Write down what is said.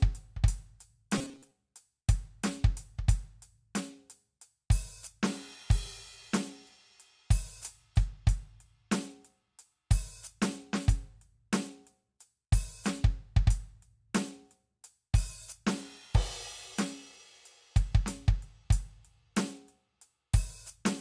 (no speech)